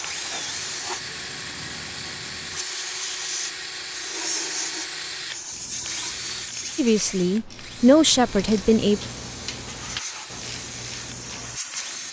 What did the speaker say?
Previously, no shepherd had been able